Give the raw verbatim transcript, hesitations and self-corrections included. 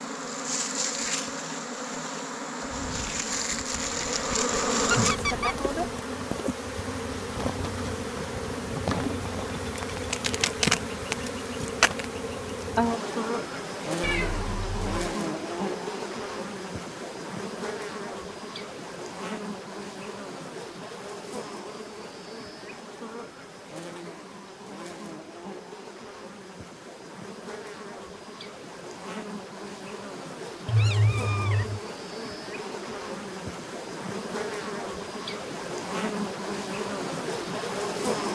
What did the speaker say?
(no speech)